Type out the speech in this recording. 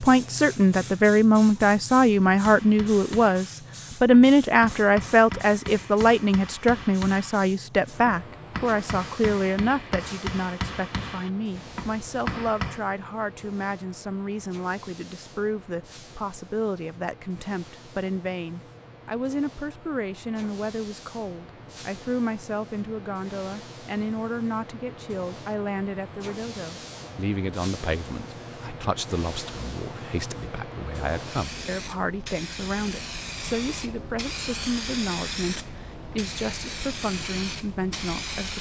quite certain that the very moment I saw you my heart knew who it was, but a minute after I felt as if the lightning had struck me when I saw you step back, for I saw clearly enough that you did not expect to find me. My self-love tried hard to imagine some reason likely to disprove the possibility of that contempt, but in vain. I was in a perspiration and the weather was cold. I threw myself into a gondola, and in order not to get chilled, I landed at the Ridotto. Leaving it on the pavement, I clutched the lobster and walked hastily back the way I had come. There are hearty thanks around it. So you see the present system of acknowledgment is just as perfunctory and conventional as the